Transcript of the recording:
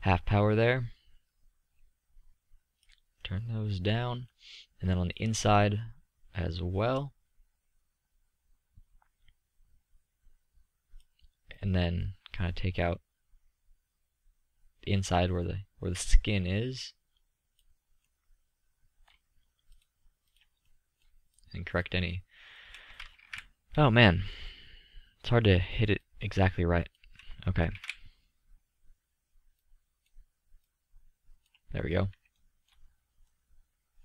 half power there. Turn those down, and then on the inside as well. And then kind of take out the inside where the skin is, and correct any. Oh man, it's hard to hit it exactly right. Okay. There we go.